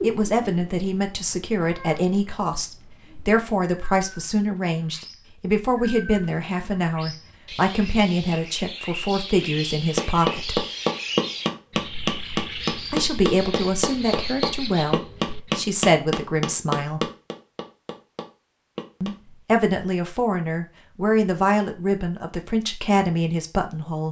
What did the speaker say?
It was evident that he meant to secure it at any cost ; therefore the price was soon arranged, and before we had been there half an hour my companion had a check for 4 figures in his pocket. " I shall be able to assume that character well," she said, with a grim smile. Evidently a foreigner, wearing the violet ribbon of the French Academy in his buttonhole.